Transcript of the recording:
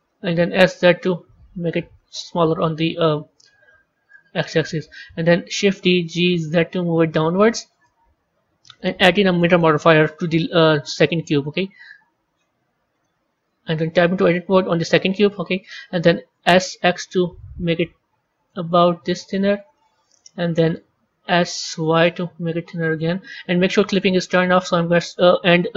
and then SZ to make it smaller on the x-axis, and then Shift D, G, Z to move it downwards, and add in a meter modifier to the second cube. Okay, and then tab into edit mode on the second cube. Okay, and then SX to make it about this thinner, and then SY to make it thinner again, and make sure clipping is turned off. So I'm going to